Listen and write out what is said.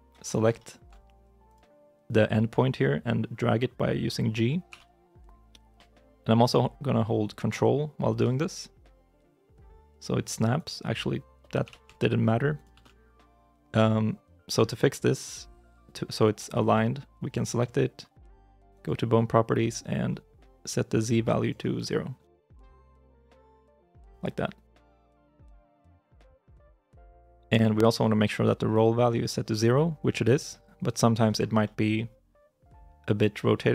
select the endpoint here and drag it by using G. And I'm also going to hold Control while doing this. So it snaps. Actually, that didn't matter. So to fix this, so it's aligned, we can select it, go to Bone Properties, and set the Z value to 0. Like that. And we also want to make sure that the roll value is set to 0, which it is, but sometimes it might be a bit rotated.